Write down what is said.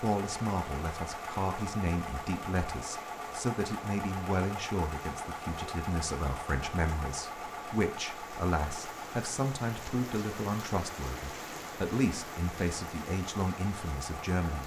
flawless marble, let us carve his name in deep letters, so that it may be well insured against the fugitiveness of our French memories, which, alas, have sometimes proved a little untrustworthy, at least in face of the age-long infamies of Germany.